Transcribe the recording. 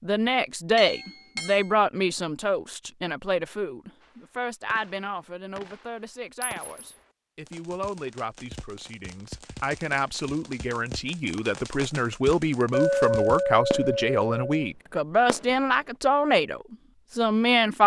The next day, they brought me some toast and a plate of food. The first I'd been offered in over 36 hours. If you will only drop these proceedings, I can absolutely guarantee you that the prisoners will be removed from the workhouse to the jail in a week. Could burst in like a tornado. Some men